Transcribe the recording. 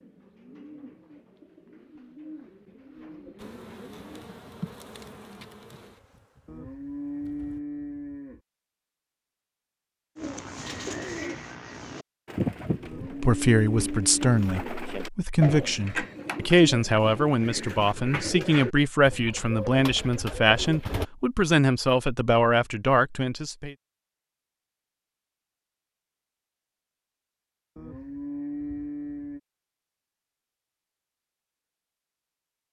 Porphyry whispered sternly, with conviction. Occasions, however, when Mr. Boffin, seeking a brief refuge from the blandishments of fashion, would present himself at the Bower after dark to anticipate.